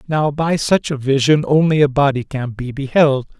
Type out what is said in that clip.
Now by such a vision only a body can be beheld,